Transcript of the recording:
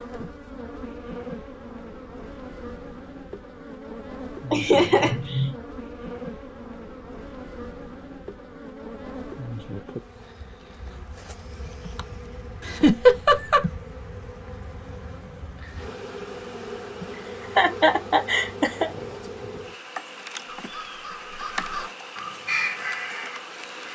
(no speech)